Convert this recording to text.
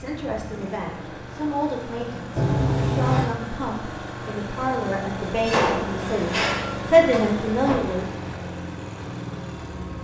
Interesting event. Some old acquaintance, who saw young Pump in the parlour at the bank in the city, said to him familiarly,